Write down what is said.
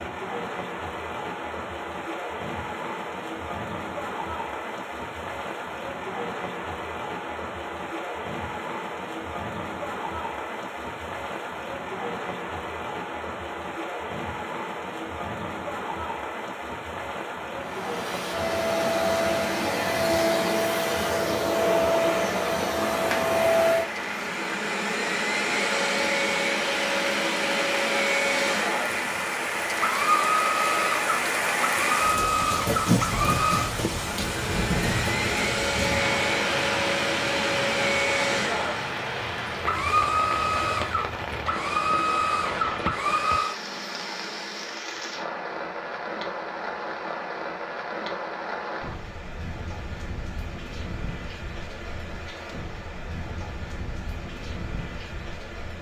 (no speech)